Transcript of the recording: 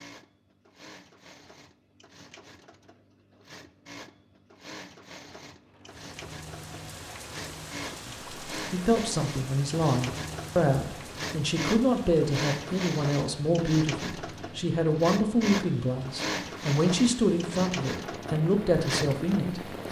He felt something on his line, proud, and she could not bear to have anyone else more beautiful. She had a wonderful looking glass, and when she stood in front of it and looked at herself in it,